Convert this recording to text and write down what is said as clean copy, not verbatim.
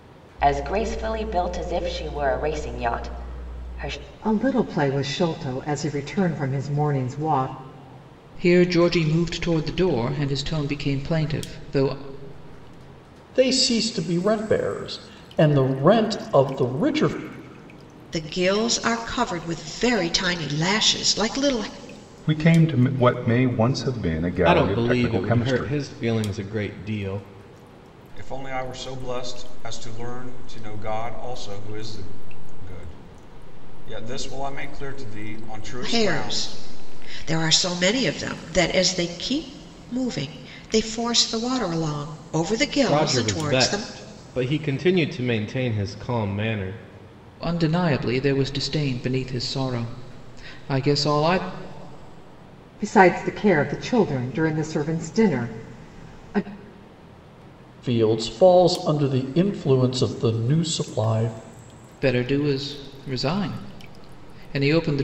as gracefully built as if she were a racing yacht. A little play with Sholto as he returned from his morning's walk. Here Georgie moved toward the door, and his tone became plaintive, though they ceased to be rent-bearers, and the rent of the richer... The gills are covered with very tiny lashes, like little... We came to what may once have been a gallery of technical chemistry. I don't believe it would hurt his feelings a great deal. If only I were so blessed as to learn to know God also, who is the good. Yet this will I make clear to thee on truest grounds. There are so many of them that as they keep moving, they force the water along, over the gills and towards them. But he continued to maintain his calm manner. Undeniably, there was disdain beneath his sorrow. I guess besides the care of the children during the servants' dinner. Fields falls under the influence of the new supply. Better do is resign. And he opened the